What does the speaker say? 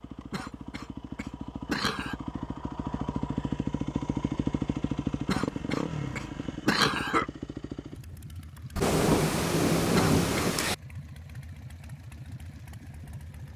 (no speech)